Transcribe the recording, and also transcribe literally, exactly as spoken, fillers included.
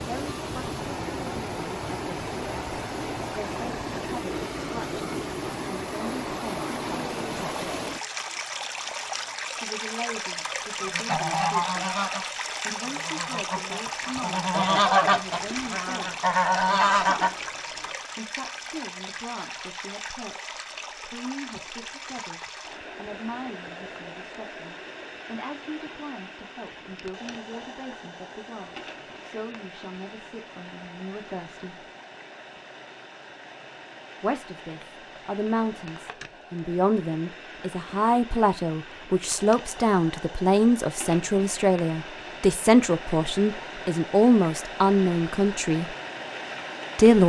and sat still on the branch where she had perched, preening her pretty feathers and admiring her silver stocking. And as you declined to help in building the water basins of the world, so you shall never sit on them when you are thirsty. West of this are the mountains, and beyond them is a high plateau which slopes down to the plains of Central Australia. This central portion is an almost unknown country. Dear Lord,